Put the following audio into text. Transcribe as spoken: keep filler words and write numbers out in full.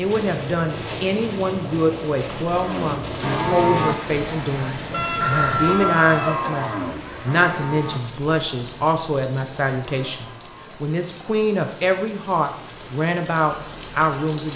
It would have done anyone good for a twelve month holding her face and doing her beaming eyes and smiling, not to mention blushes also at my salutation. When this queen of every heart ran about our rooms